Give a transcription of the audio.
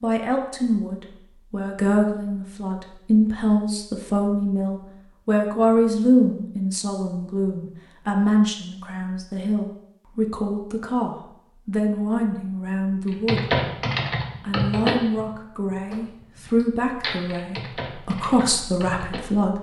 By Elton Wood, where gurgling the flood impels the foamy mill, where quarries loom in solemn gloom, a mansion crowns the hill. Recalled the car, then winding round the wood, and lime rock grey threw back the ray across the rapid flood.